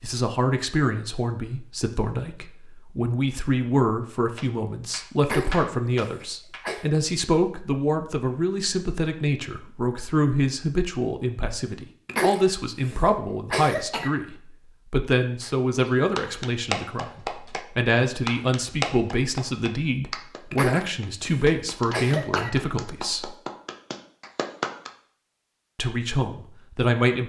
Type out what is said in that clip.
"This is a hard experience, Hornby," said Thorndyke, when we three were, for a few moments, left apart from the others. And as he spoke, the warmth of a really sympathetic nature broke through his habitual impassivity. All this was improbable in the highest degree, but then so was every other explanation of the crime. And as to the unspeakable baseness of the deed, what action is too base for a gambler in difficulties? To reach home, that I might